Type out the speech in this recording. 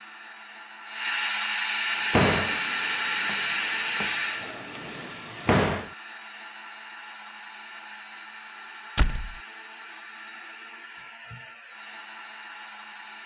(no speech)